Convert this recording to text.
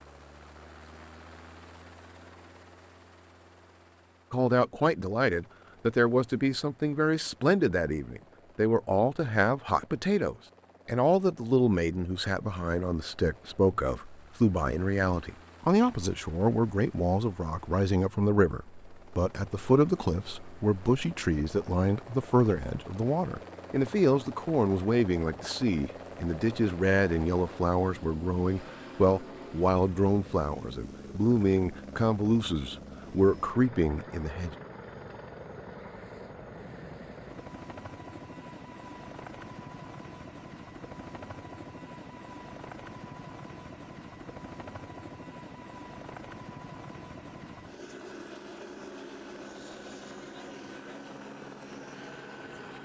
Called out quite delighted that there was to be something very splendid that evening. They were all to have hot potatoes. And all that the little maiden who sat behind on the stick spoke of flew by in reality. On the opposite shore were great walls of rock rising up from the river, but at the foot of the cliffs were bushy trees that lined the further edge of the water. In the fields the corn was waving like the sea. In the ditches red and yellow flowers were growing, while wild drone flowers and blooming convoluces were creeping in the hedges.